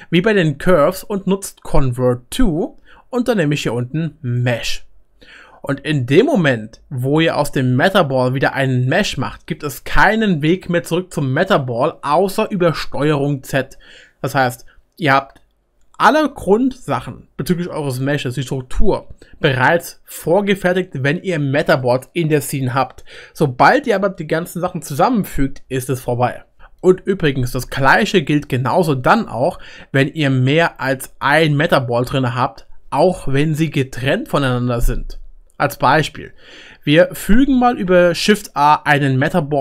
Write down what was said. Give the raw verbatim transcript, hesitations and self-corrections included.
wie bei den Curves und nutzt Convert to und dann nehme ich hier unten Mesh. Und in dem Moment, wo ihr aus dem Matterball wieder einen Mesh macht, gibt es keinen Weg mehr zurück zum Matterball, außer über Steuerung Z. Das heißt, ihr habt alle Grundsachen bezüglich eures Meshes, die Struktur, bereits vorgefertigt, wenn ihr Matterballs in der Scene habt. Sobald ihr aber die ganzen Sachen zusammenfügt, ist es vorbei. Und übrigens, das gleiche gilt genauso dann auch, wenn ihr mehr als ein Matterball drin habt, auch wenn sie getrennt voneinander sind. Als Beispiel, wir fügen mal über Shift A einen Matterball